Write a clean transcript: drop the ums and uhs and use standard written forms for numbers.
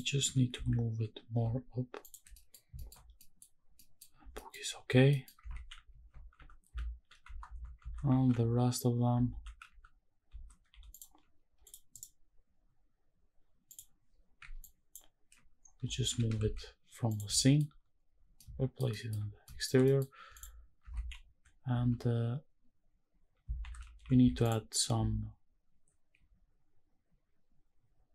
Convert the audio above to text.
Just need to move it more up. Book is okay. And the rest of them. We just move it from the scene. We place it on the exterior. And we need to add some